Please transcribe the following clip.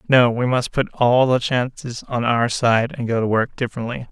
No, we must put all the chances on our side and go to work differently.